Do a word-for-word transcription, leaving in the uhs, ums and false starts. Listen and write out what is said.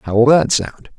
How will that sound?